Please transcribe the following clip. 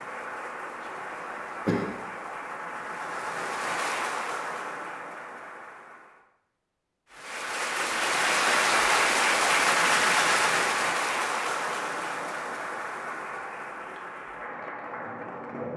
(no speech)